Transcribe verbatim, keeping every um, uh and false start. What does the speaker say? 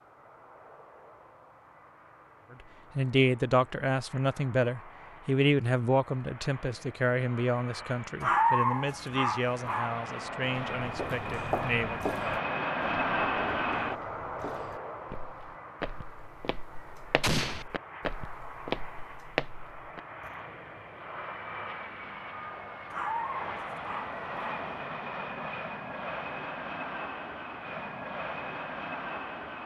Indeed, the doctor asked for nothing better. He would even have welcomed a tempest to carry him beyond this country. But in the midst of these yells and howls, a strange, unexpected neigh was